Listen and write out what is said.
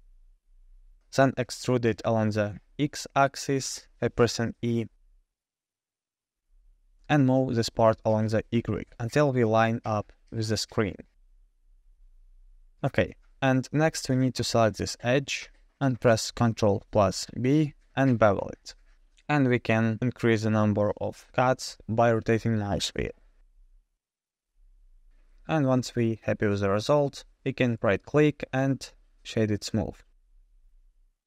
Then extrude it along the x-axis 5% E, and move this part along the Y until we line up with the screen. Okay, and next we need to select this edge and press Ctrl+B and bevel it. And we can increase the number of cuts by rotating mouse wheel. And once we're happy with the result, we can right click and shade it smooth.